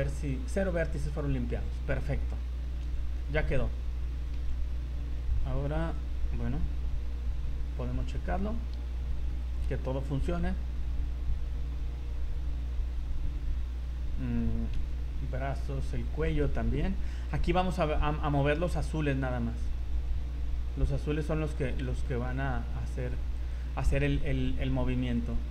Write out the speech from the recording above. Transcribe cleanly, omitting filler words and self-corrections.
A ver si 0 vértices fueron limpiados. Perfecto. Ya quedó. Ahora, bueno, podemos checarlo, que todo funcione. Brazos, el cuello también. Aquí vamos a mover los azules nada más. Los azules son los que van a hacer el movimiento.